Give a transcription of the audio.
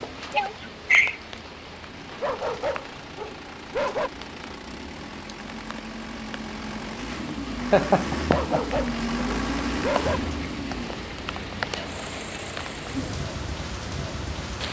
(no speech)